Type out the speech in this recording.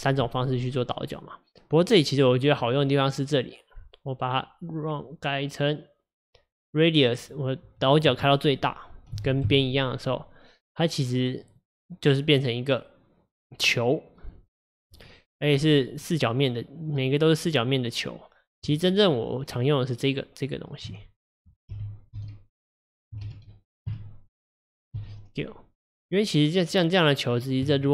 3种方式去做倒角嘛。不过这里其实我觉得好用的地方是这里，我把它改成 radius， 我倒角开到最大，跟边一样的时候，它其实就是变成一个球，而且是4角面的，每个都是4角面的球。其实真正我常用的是这个东西。因为其实像这样的球，其实在